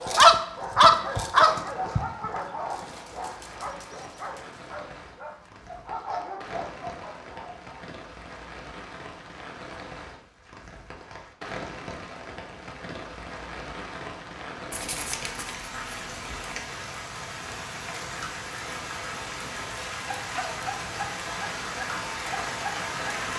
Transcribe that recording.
(no speech)